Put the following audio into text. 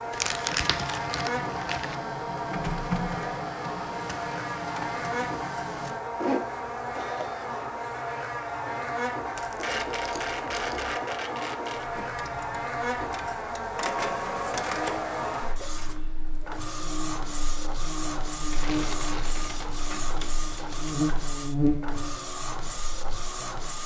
(no speech)